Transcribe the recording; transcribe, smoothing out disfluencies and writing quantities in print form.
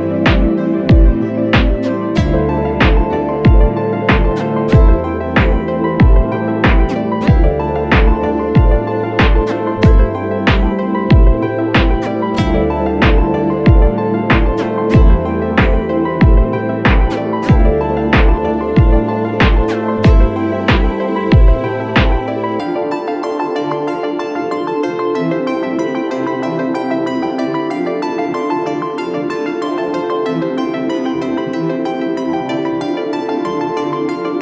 (no speech)